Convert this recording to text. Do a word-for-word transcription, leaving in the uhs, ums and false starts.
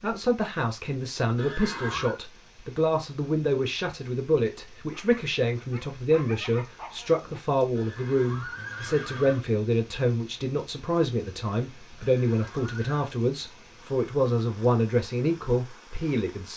Outside the house came the sound of a pistol shot. The glass of the window was shattered with a bullet, which, ricocheting from the top of the embrasure, struck the far wall of the room. I said to Renfield, in a tone which did not surprise me at the time, but only when I thought of it afterwards, for it was as of one addressing an equal, "Peeliggins,